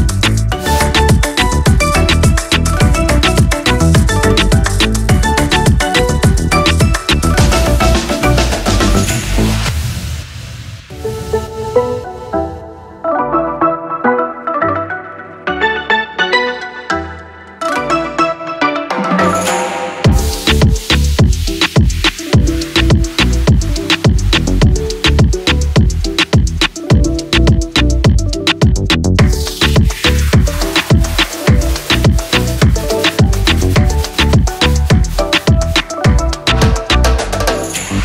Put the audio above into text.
(no speech)